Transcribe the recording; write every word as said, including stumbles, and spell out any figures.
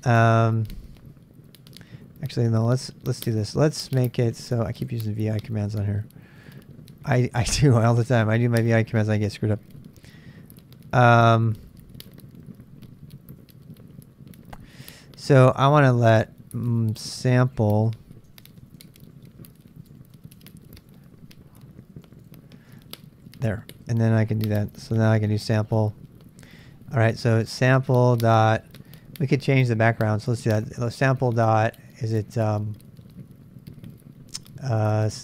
Um, actually, no. Let's let's do this. Let's make it so I keep using V I commands on here. I I do all the time. I do my V I commands. I get screwed up. Um. So I want to let mm, sample. There, and then I can do that. So now I can do sample. All right, so it's sample dot. We could change the background. So let's do that. Sample dot. Is it um, uh,